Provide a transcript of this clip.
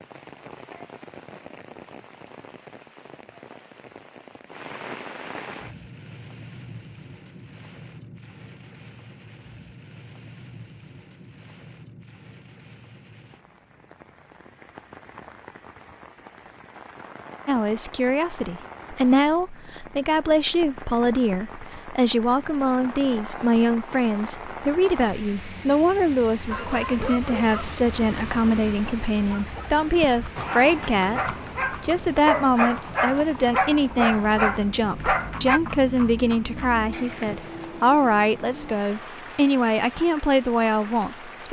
Is curiosity. And now, may God bless you, Paula dear, as you walk among these, my young friends, who read about you. No wonder Lewis was quite content to have such an accommodating companion. Don't be afraid, Cat. Just at that moment, I would have done anything rather than jump. Young cousin beginning to cry, he said, "All right, let's go. Anyway, I can't play the way I want.